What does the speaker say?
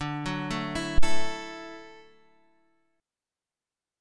(no speech)